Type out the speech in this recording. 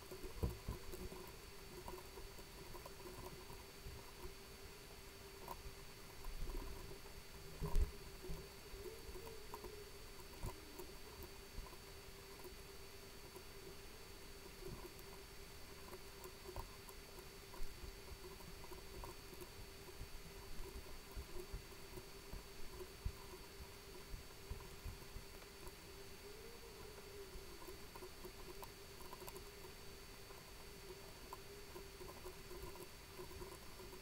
(no speech)